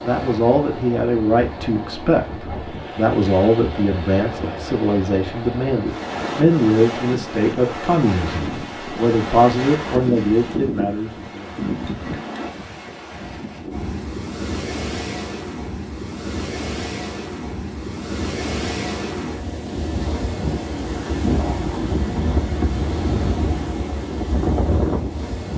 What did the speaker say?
That was all that he had a right to expect. That was all that the advance of civilization demanded. Men lived in a state of communism. Whether positive or negative, it matters.